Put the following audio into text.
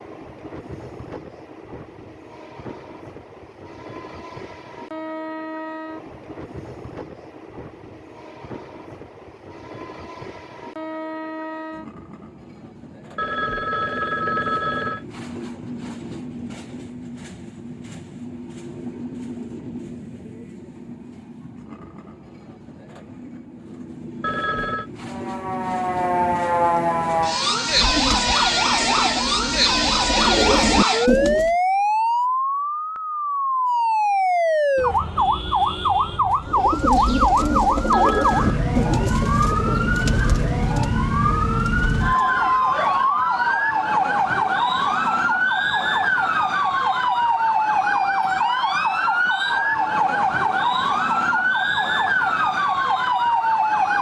(no speech)